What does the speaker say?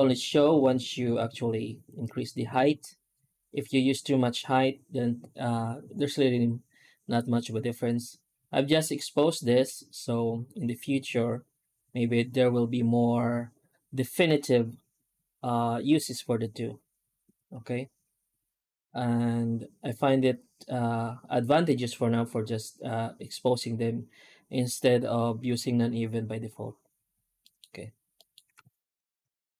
only show once you actually increase the height. If you use too much height, then there's really not much of a difference. I've just exposed this, so in the future, maybe there will be more definitive uses for the two. Okay, and I find it advantageous for now for just exposing them instead of using non-even by default. Okay.